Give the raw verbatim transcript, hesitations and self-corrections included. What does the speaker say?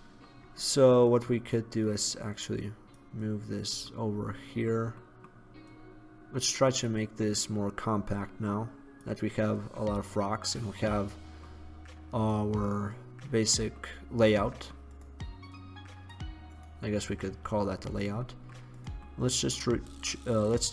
So what we could do is actually move this over here. Let's try to make this more compact now that we have a lot of rocks and we have our basic layout. I guess we could call that the layout. Let's just uh, let's